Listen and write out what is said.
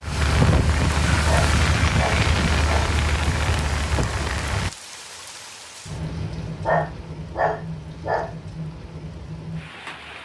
(no speech)